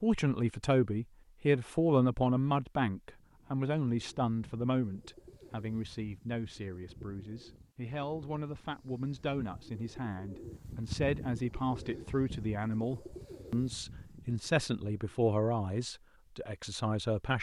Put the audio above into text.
Fortunately for Toby, he had fallen upon a mud bank and was only stunned for the moment, having received no serious bruises. He held one of the fat woman's doughnuts in his hand and said as he passed it through to the animal, incessantly before her eyes, to exercise her passion.